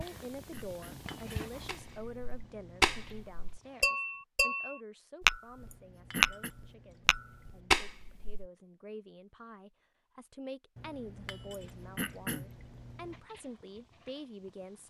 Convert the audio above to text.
In at the door, a delicious odor of dinner cooking downstairs. An odor so promising as to roast chickens and baked potatoes and gravy and pie as to make any little boy's mouth water. And presently, Davy began